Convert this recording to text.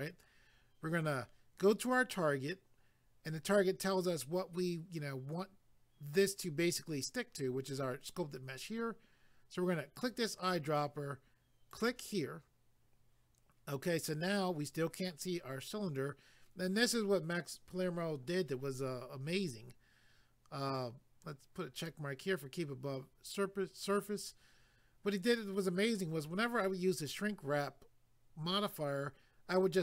right? We're going to go to our target, and the target tells us what we, want this to basically stick to, which is our sculpted mesh here. So we're going to click this eyedropper, click here. Okay, so now we still can't see our cylinder. And this is what Max Palermo did that was amazing. Let's put a check mark here for keep above surface. What he did that was amazing was whenever I would use the shrink wrap modifier, I would just